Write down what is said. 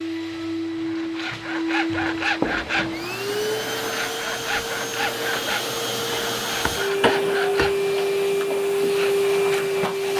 (no speech)